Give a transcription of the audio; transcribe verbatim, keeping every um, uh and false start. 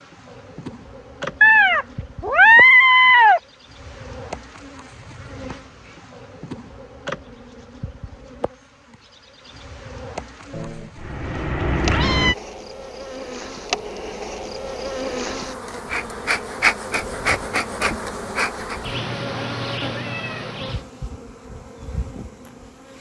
(no speech)